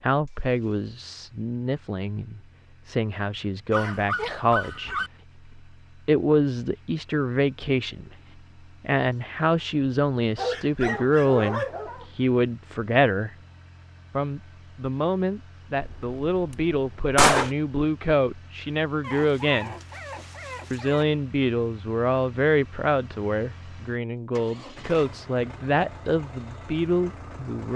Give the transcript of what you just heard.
Al Peg was sniffling and saying how she was going back to college. It was the Easter vacation, and how she was only a stupid girl and he would forget her. From the moment that the little beetle put on a new blue coat, she never grew again. Brazilian beetles were all very proud to wear green and gold coats like that of the beetle who